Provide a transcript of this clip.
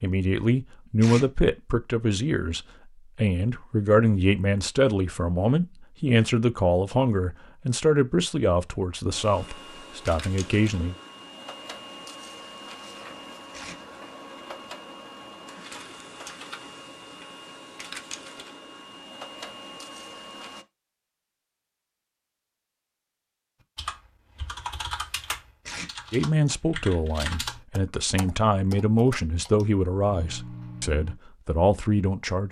Immediately, Numa the Pit pricked up his ears, and, regarding the ape-man steadily for a moment, he answered the call of hunger and started briskly off towards the south, stopping occasionally. The ape-man spoke to the lion, and at the same time made a motion as though he would arise. He said that all three don't charge